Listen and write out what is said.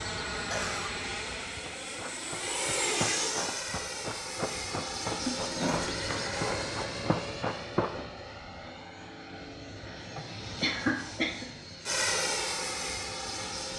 (no speech)